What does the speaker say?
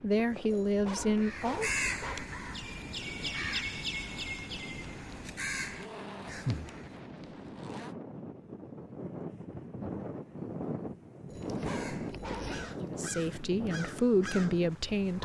There he lives in... Oh! Safety and food can be obtained